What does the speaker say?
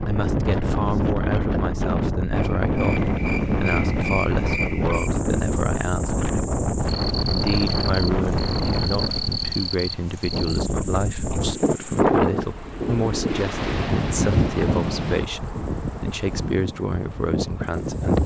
I must get far more out of myself than ever I got, and ask far less of the world than ever I asked. Indeed, my ruin is not from too great individualism of life, but from a little, more suggestive and subtlety of observation than Shakespeare's drawing of Rosencrantz and